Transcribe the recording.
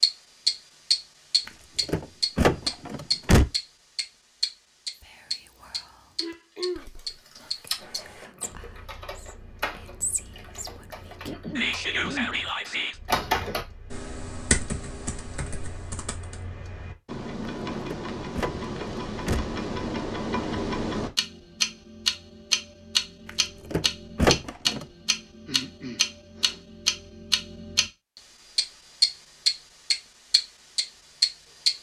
Fairy world. It sees what we can. These videos have real life seeds.